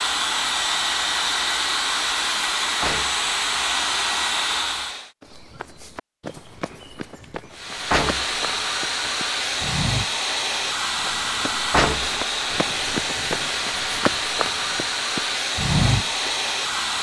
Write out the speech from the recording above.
(no speech)